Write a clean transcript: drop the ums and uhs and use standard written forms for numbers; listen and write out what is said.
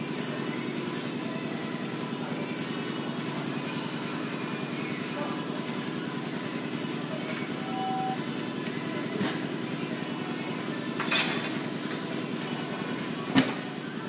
(no speech)